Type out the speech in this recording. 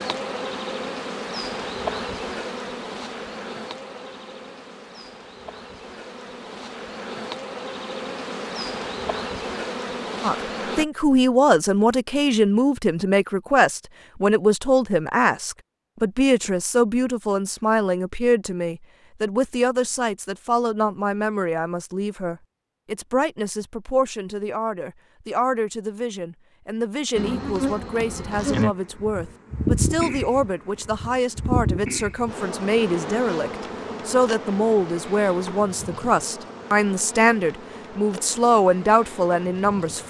Think who he was and what occasion moved him to make request. When it was told him, ask. But Beatrice, so beautiful and smiling, appeared to me, that with the other sights that followed not my memory I must leave her. Its brightness is proportioned to the ardor to the vision, and the vision equals what grace it has above its worth. But still the orbit which the highest part of its circumference made is derelict, so that the mold is where was once the crust. Find the standard, moved slow and doubtful and in numbers